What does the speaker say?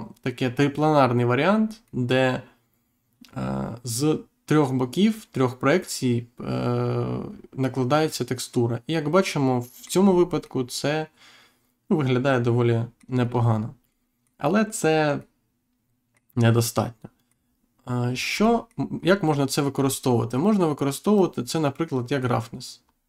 такий трипланарний варіант, де з трьох боків, трьох проекцій накладається текстура. І як бачимо, в цьому випадку це виглядає доволі непогано. Але це недостатньо. Як можна це використовувати? Можна використовувати це, наприклад, як рафнес.